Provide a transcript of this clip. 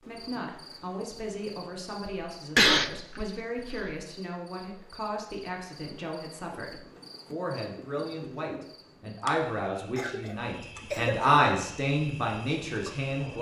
McNutt, always busy over somebody else's affairs, was very curious to know what had caused the accident Joe had suffered. Forehead brilliant white, and eyebrows which unite, and eyes stained by nature's hand.